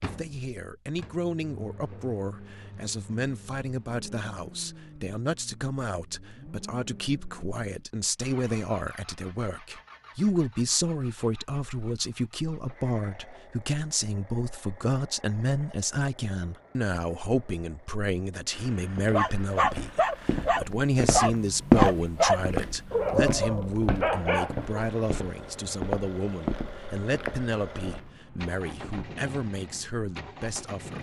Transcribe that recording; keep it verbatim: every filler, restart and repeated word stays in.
If they hear any groaning or uproar, as of men fighting about the house, they are not to come out, but are to keep quiet and stay where they are at their work. You will be sorry for it afterwards if you kill a bard who can sing both for gods and men as I can. Now hoping and praying that he may marry Penelope. But when he has seen this bow and tried it, let him woo and make bridal offerings to some other woman, and let Penelope marry whoever makes her the best offer.